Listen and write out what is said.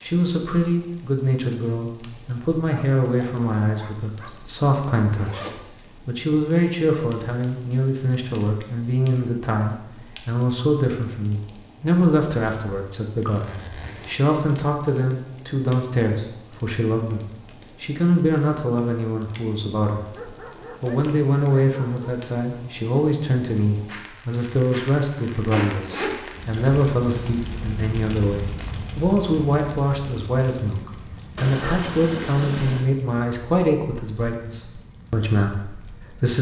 She was a pretty, good-natured girl, and put my hair away from my eyes with a soft, kind touch. But she was very cheerful at having nearly finished her work and being in good time, and was so different from me. Never left her afterwards at the garden. She often talked to them two downstairs, for she loved them. She couldn't bear not to love anyone who was about her. But when they went away from her bedside, she always turned to me, as if there was rest with regardless, and never fell asleep in any other way. The walls were whitewashed as white as milk, and the patchwork counterpane made my eyes quite ache with its brightness. Much, ma'am.